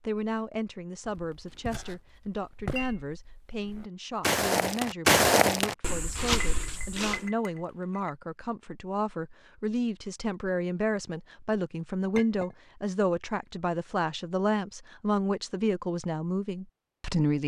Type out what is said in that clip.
They were now entering the suburbs of Chester, and Dr. Danvers, pained and shocked beyond measure by having looked for the soldier, and not knowing what remark or comfort to offer, relieved his temporary embarrassment by looking from the window, as though attracted by the flash of the lamps, among which the vehicle was now moving.